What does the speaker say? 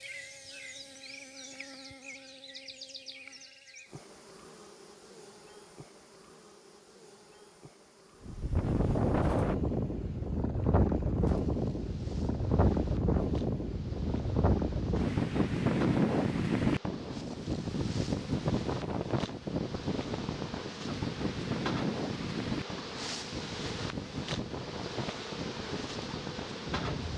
(no speech)